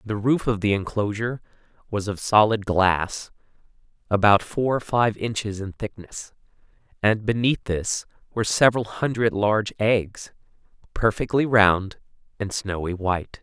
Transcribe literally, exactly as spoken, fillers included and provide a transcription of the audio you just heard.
The roof of the enclosure was of solid glass, about four or five inches in thickness, and beneath this were several hundred large eggs, perfectly round and snowy white.